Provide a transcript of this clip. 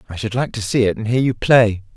I should like to see it and hear you play.